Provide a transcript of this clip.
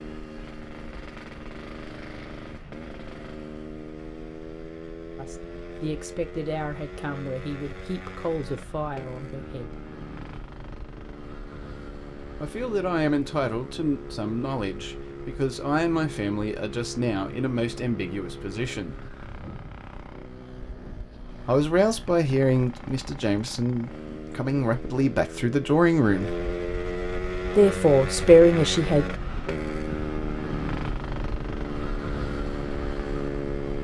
The expected hour had come where he would heap coals of fire on her head. I feel that I am entitled to some knowledge, because I and my family are just now in a most ambiguous position. I was roused by hearing Mr. Jameson coming rapidly back through the drawing room. Therefore, sparing as she had